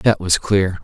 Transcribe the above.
That was clear.